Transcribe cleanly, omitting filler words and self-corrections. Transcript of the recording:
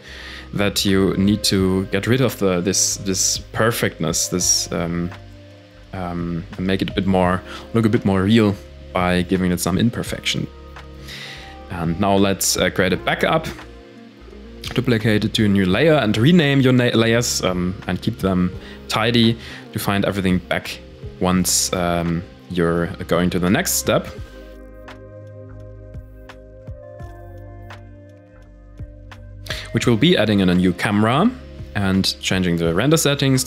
that you need to get rid of this perfectness, and make it look a bit more real by giving it some imperfection. And now let's create a backup, duplicate it to a new layer, and rename your layers and keep them tidy to find everything back once you're going to the next step. Which will be adding in a new camera and changing the render settings